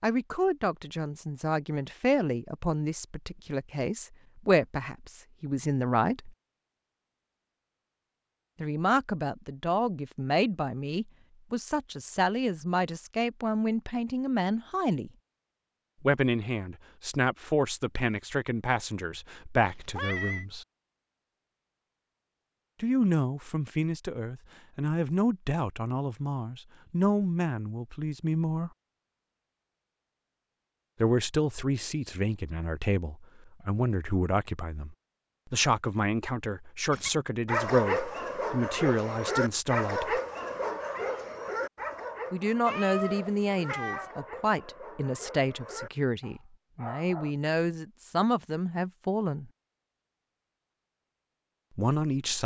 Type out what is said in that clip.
I record Dr. Johnson's argument fairly upon this particular case, where perhaps he was in the right. The remark about the dog, if made by me, was such a sally as might escape one when painting a man highly. Weapon in hand, Snap forced the panic-stricken passengers back to their rooms. Do you know, from Venus to Earth, and I have no doubt on all of Mars, no man will please me more? There were still 3 seats vacant at our table. I wondered who would occupy them. The shock of my encounter short-circuited his robe and materialized in starlight. We do not know that even the angels are quite in a state of security. Nay, we know that some of them have fallen. One on each side